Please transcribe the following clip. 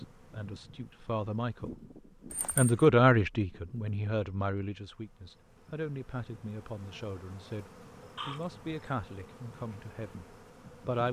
and astute Father Michael, and the good Irish deacon, when he heard of my religious weakness, had only patted me upon the shoulder and said, "You must be a Catholic and come to heaven." But I